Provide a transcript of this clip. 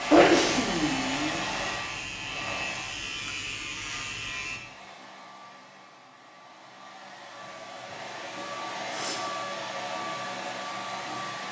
(no speech)